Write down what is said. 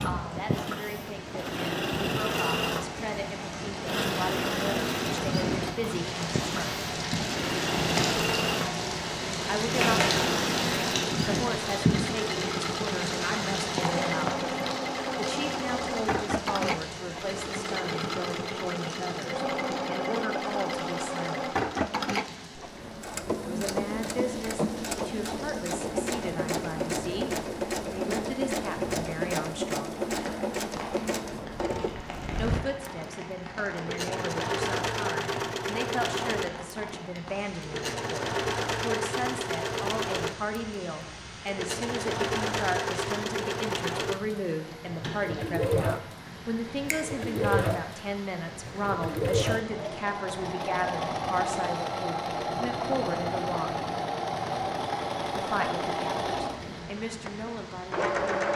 That is a very fake video. He broke off his credit and repeat that a lot of people stay very busy in Pittsburgh. I will get off the horse has mistaken his quarters and I'm messing him out. The chief now told his followers to replace the stone and fill it with golden feathers, and ordered all to be silent. It was a mad business, which he was partly succeeded, I'm glad to see. He lifted his cap to Mary Armstrong. No footsteps had been heard in their neighborhood for some time, and they felt sure that the search had been abandoned in the wood. Towards sunset, all ate a hearty meal, and as soon as it became dark, the stones of the entrance were removed, and the party crept out. When the Fingos had been gone about 10 minutes, Ronald, assured that the Kaffirs would be gathered at the far side of the pool, went forward in the walk to fight with the Kaffirs, and Mr. Nolan brought him